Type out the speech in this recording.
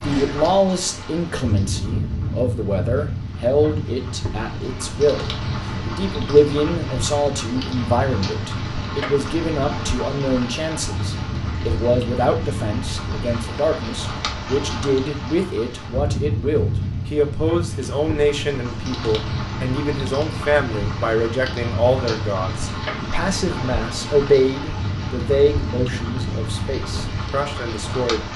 The lawless inclemency of the weather held it at its will. The deep oblivion of solitude environed it. It was given up to unknown chances. It was without defense against the darkness, which did with it what it willed. He opposed his own nation and people, and even his own family, by rejecting all their gods. The passive mass obeyed the vague motions of space, crushed and destroyed